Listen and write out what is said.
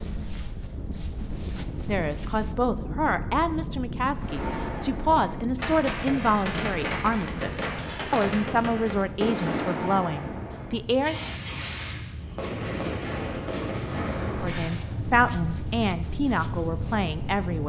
Ferris caused both her and Mr. McCaskey to pause in a sort of involuntary armistice. Flowers and summer resort agents were blowing. The air, organs, fountains, and pinochle were playing everywhere.